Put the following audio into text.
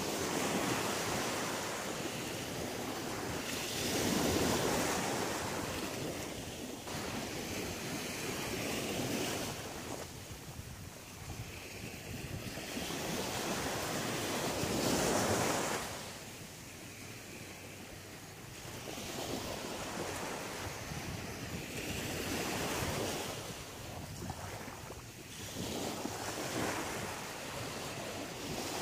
(no speech)